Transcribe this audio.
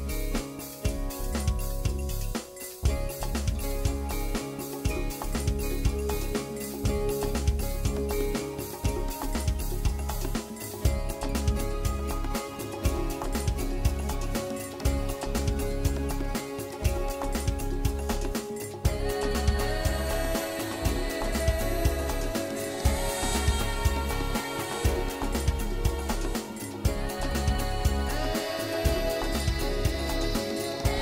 (no speech)